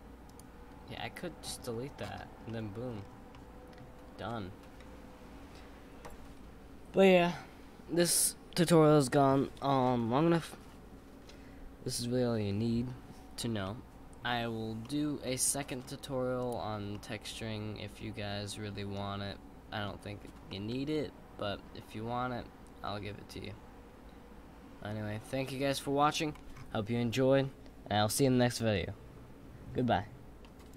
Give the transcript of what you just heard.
Yeah, I could just delete that, and then boom. Done. But yeah, this tutorial has gone long enough. This is really all you need to know. I will do a second tutorial on texturing if you guys really want it. I don't think you need it, but if you want it, I'll give it to you. Anyway, thank you guys for watching. Hope you enjoyed, and I'll see you in the next video. Goodbye.